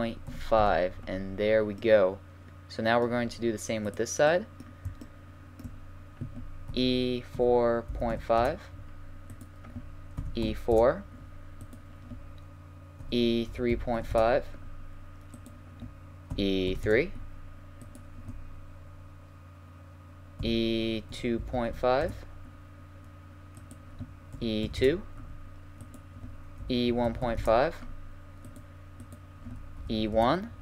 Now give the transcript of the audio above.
0.5, and there we go. So now we're going to do the same with this side. E4.5, E4, E3.5, E3, E2.5, E2, E1.5, E1,